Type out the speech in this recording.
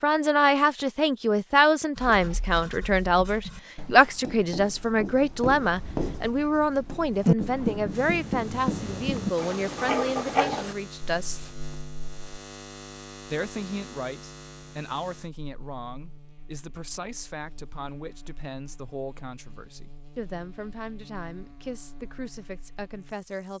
"Franz and I have to thank you 1,000 times, Count," returned Albert. "You extricated us from a great dilemma, and we were on the point of inventing a very fantastic vehicle when your friendly invitation reached us." Their thinking it right, and our thinking it wrong, is the precise fact upon which depends the whole controversy. Each of them from time to time kissed the crucifix a confessor held